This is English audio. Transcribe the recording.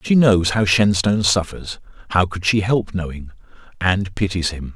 She knows how Shenstone suffers. How could she help knowing? And pities him.